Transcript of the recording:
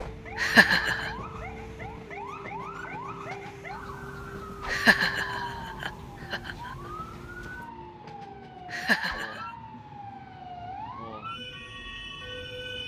(no speech)